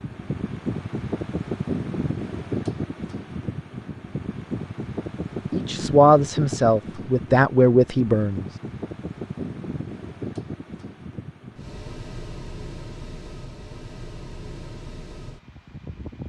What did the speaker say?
Each swathes himself with that wherewith he burns.